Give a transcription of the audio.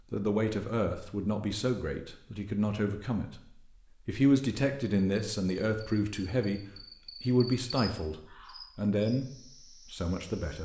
that the weight of Earth would not be so great that he could not overcome it. If he was detected in this and the Earth proved too heavy, he would be stifled, and then, so much the better.